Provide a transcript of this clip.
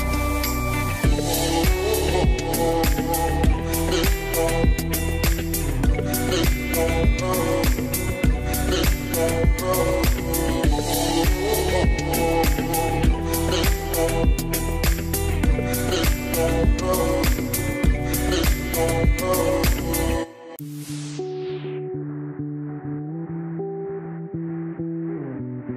(no speech)